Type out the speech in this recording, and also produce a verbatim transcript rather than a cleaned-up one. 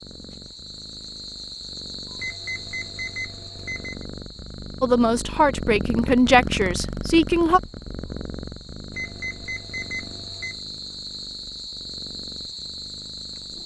The most heartbreaking conjectures, seeking ho-